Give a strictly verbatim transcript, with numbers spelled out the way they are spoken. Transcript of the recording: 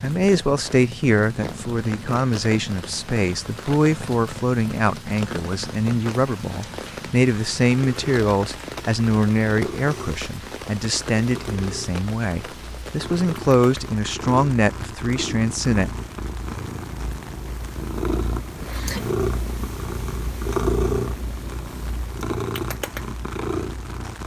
I may as well state here that for the economization of space, the buoy for floating out anchor was an India rubber ball made of the same materials as an ordinary air cushion and distended in the same way. This was enclosed in a strong net of three-strand sinnet.